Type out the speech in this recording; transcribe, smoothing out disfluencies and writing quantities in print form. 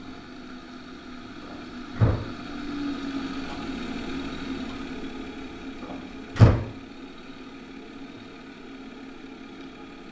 (no speech)